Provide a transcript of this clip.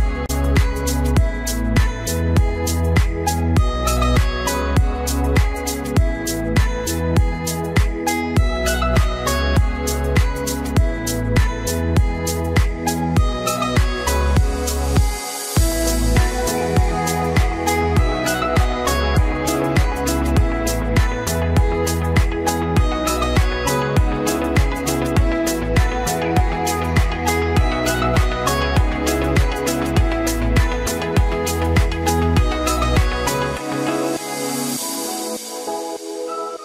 (no speech)